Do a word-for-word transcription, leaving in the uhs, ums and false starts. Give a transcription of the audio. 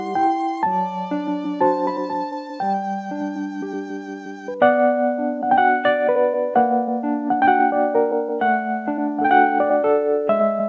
(no speech)